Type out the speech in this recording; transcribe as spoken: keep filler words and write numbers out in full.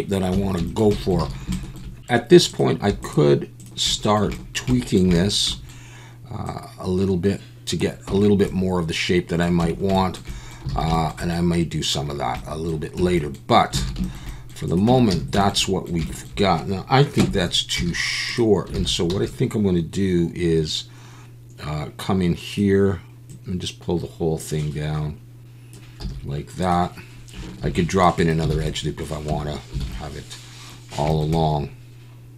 that I want to go for. At this point, I could start tweaking this uh, a little bit to get a little bit more of the shape that I might want, uh, and I may do some of that a little bit later, but for the moment, that's what we've got. Now, I think that's too short, and so what I think I'm going to do is uh, come in here and just pull the whole thing down like that. I could drop in another edge loop if I want to have it all along.